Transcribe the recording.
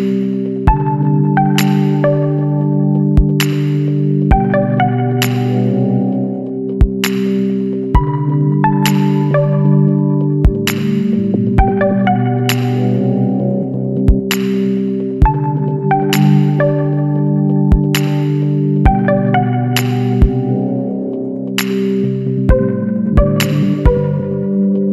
(no speech)